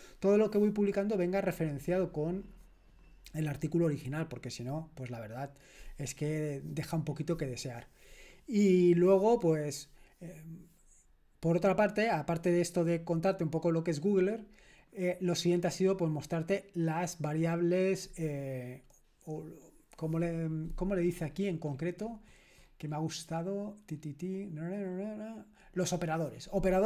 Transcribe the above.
todo lo que voy publicando venga referenciado con el artículo original, porque si no, pues la verdad es que deja un poquito que desear. Y luego, pues, por otra parte, aparte de esto de contarte un poco lo que es Googler, lo siguiente ha sido pues mostrarte las variables, ¿cómo le dice aquí en concreto? Que me ha gustado, los operadores